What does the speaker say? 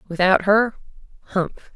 Without her, humph.